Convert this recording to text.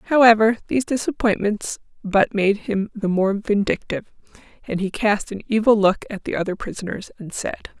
However, these disappointments but made him the more vindictive, and he cast an evil look at the other prisoners and said,